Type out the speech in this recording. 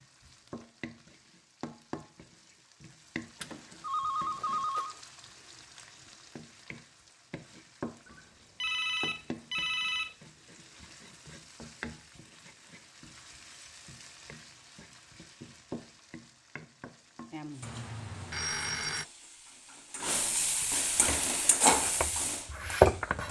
(no speech)